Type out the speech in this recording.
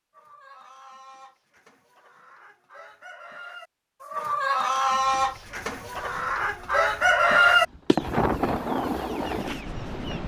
(no speech)